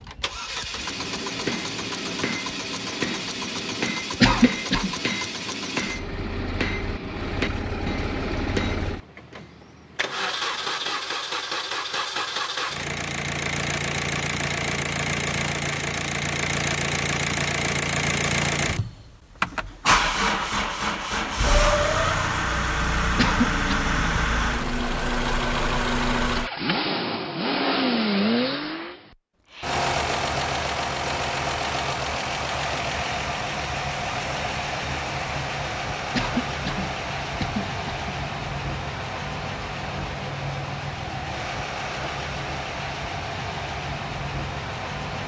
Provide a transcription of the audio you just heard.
(no speech)